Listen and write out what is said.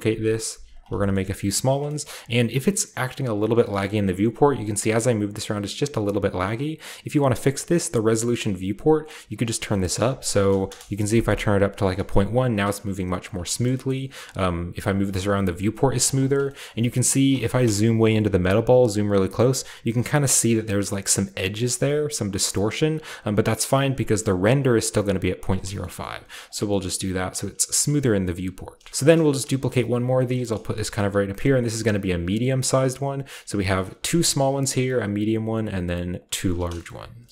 duplicate this. We're going to make a few small ones, and if it's acting a little bit laggy in the viewport, you can see as I move this around, it's just a little bit laggy. If you want to fix this, the resolution viewport, you could just turn this up. So you can see if I turn it up to like a 0.1, now it's moving much more smoothly. If I move this around, the viewport is smoother, and you can see if I zoom way into the metal ball, zoom really close, you can kind of see that there's like some edges there, some distortion, but that's fine because the render is still going to be at 0.05. So we'll just do that so it's smoother in the viewport. So then we'll just duplicate one more of these. I'll put this kind of right up here, and this is going to be a medium sized one. So we have 2 small ones here, a medium one, and then 2 large ones.